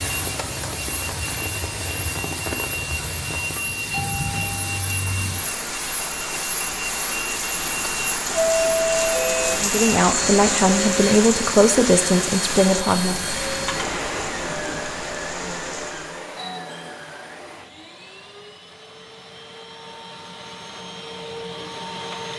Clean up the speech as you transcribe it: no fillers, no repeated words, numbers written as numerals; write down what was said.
Getting out, the Electron had been able to close the distance and spring upon her.